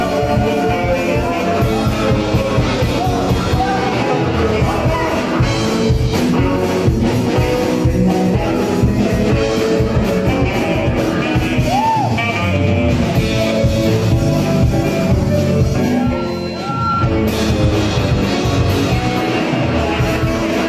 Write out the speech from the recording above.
(no speech)